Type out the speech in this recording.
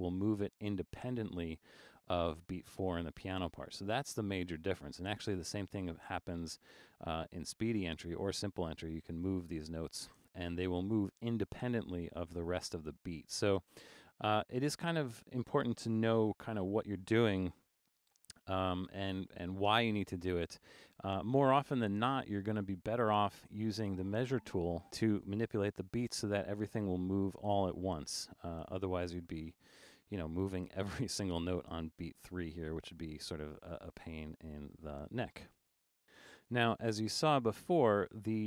will move it independently of beat 4 in the piano part. So that's the major difference. And actually the same thing happens in speedy entry or simple entry. You can move these notes and they will move independently of the rest of the beat. So it is kind of important to know kind of what you're doing and why you need to do it. More often than not, you're going to be better off using the measure tool to manipulate the beats so that everything will move all at once. Otherwise, you'd be, you know, moving every single note on beat 3 here, which would be sort of a pain in the neck. Now, as you saw before, the